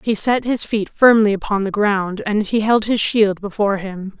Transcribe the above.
He set his feet firmly upon the ground, and he held his shield before him.